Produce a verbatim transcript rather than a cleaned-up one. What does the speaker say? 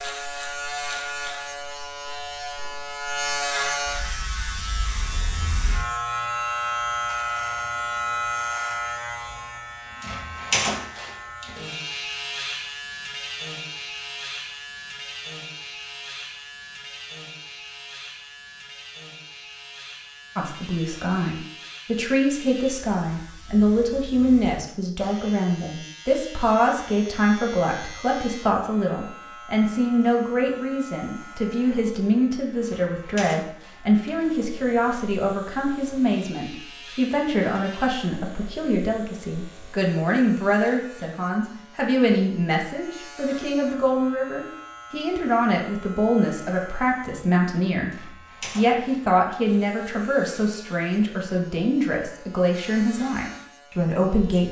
Across the blue sky. The trees hid the sky, and the little human nest was dark around them. This pause gave time for Gluck to collect his thoughts a little, and seeing no great reason to view his diminutive visitor with dread, and feeling his curiosity overcome his amazement, he ventured on a question of peculiar delicacy. "Good morning, brother," said Hans. "Have you any message for the King of the Golden River?" He entered on it with the boldness of a practised mountaineer. Yet he thought he had never traversed so strange or so dangerous a glacier in his life. Through an open gate